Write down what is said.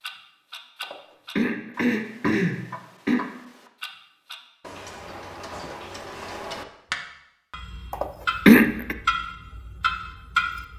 (no speech)